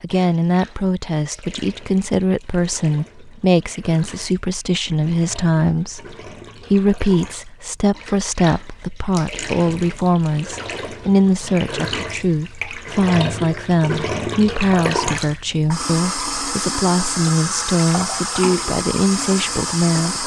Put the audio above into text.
Again, in that protest which each considerate person makes against the superstition of his times, he repeats, step for step, the part of old reformers, and in the search after truth, finds, like them, new perils to virtue. Earth is a blossoming in store, subdued by the insatiable demand